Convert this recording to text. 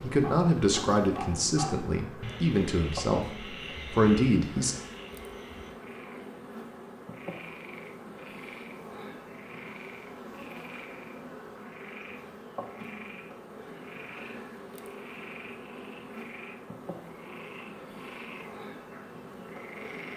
He could not have described it consistently, even to himself, for indeed he's...